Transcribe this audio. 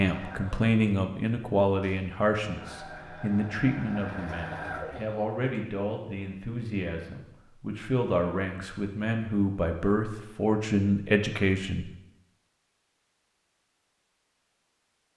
complaining of inequality and harshness in the treatment of the men, have already dulled the enthusiasm which filled our ranks with men who, by birth, fortune, education,